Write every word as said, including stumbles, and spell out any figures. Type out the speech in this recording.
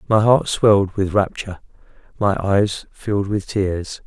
My heart swelled with rapture, my eyes filled with tears.